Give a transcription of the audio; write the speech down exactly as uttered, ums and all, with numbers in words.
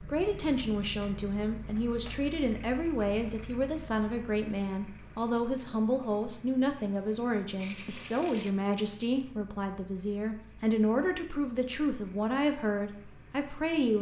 Great attention was shown to him, and he was treated in every way as if he were the son of a great man, although his humble host knew nothing of his origin. "So, your Majesty," replied the vizier, "and in order to prove the truth of what I have heard, I pray you